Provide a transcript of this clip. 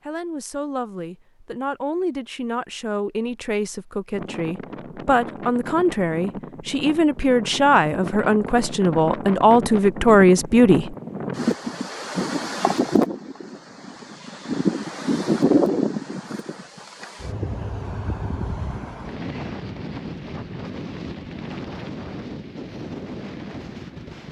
Hélène was so lovely that not only did she not show any trace of coquetry, but, on the contrary, she even appeared shy of her unquestionable and all too victorious beauty.